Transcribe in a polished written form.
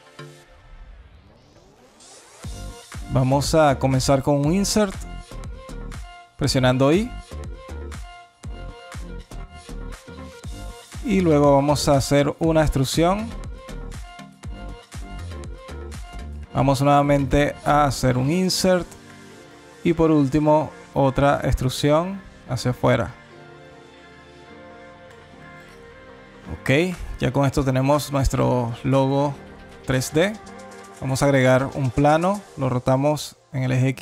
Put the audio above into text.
Vamos a comenzar con un insert, presionando I. Y luego vamos a hacer una extrusión. Vamos nuevamente a hacer un insert. Y por último, otra extrusión hacia afuera. Ok, ya con esto tenemos nuestro logo 3D. Vamos a agregar un plano, lo rotamos en el eje X.